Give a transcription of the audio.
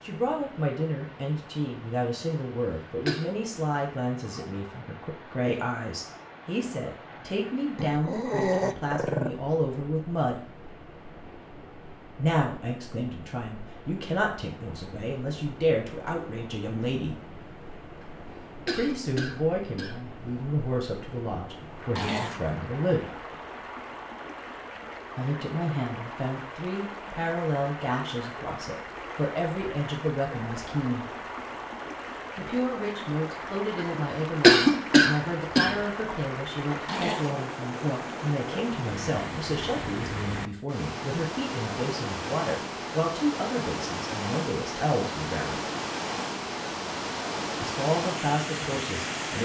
She brought up my dinner and tea without a single word, but with many sly glances at me from her quick gray eyes. He said, "Take me down the creek and plaster me all over with mud." "Now," I exclaimed in triumph, "you cannot take those away unless you dare to outrage a young lady." Pretty soon the boy came along, leading the horse up to the lodge, where he was trying to live. I looked at my hand and found 3 parallel gashes across it, where every edge of the weapon was keen. The pure, rich notes floated into my open mouth, and I heard the clatter of her pail as she went to fetch water from the brook. When I came to myself, Mrs. Shelby was kneeling before me, with her feet in a basin of water, while 2 other basins and numberless towels were round. I swallowed a flask of torches,